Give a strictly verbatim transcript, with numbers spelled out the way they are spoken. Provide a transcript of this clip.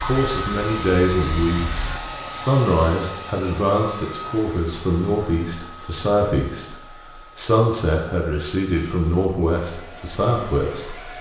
course of many days and weeks, sunrise had advanced its quarters from northeast to southeast. Sunset had receded from northwest to southwest.